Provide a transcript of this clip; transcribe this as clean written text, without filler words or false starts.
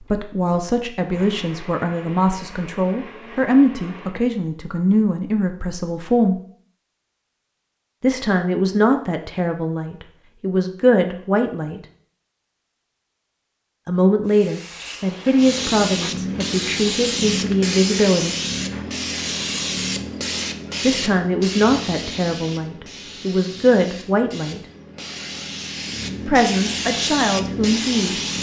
But while such ebullitions were under the master's control, her enmity occasionally took a new and irrepressible form. This time it was not that terrible light. It was good, white light. A moment later, that hideous providence had retreated into the invisibility. This time it was not that terrible light. It was good, white light. Presence, a child whom he,